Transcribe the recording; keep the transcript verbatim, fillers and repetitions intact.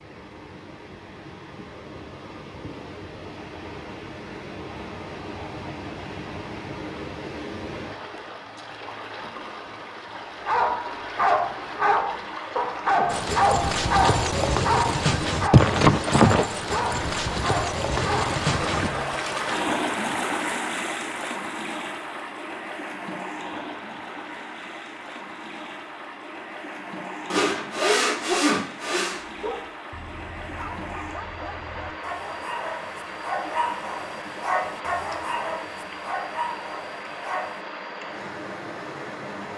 (no speech)